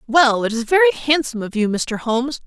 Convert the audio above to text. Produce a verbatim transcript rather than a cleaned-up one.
Well, it is very handsome of you, Mister Holmes.